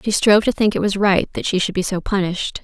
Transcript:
She strove to think it was right that she should be so punished.